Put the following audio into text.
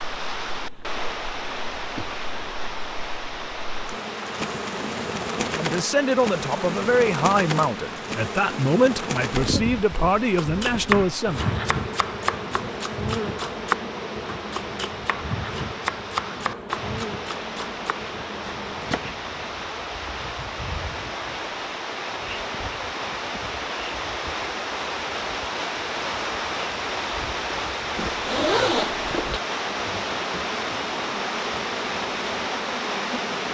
I descended on the top of a very high mountain. At that moment, I perceived a party of the National Assembly.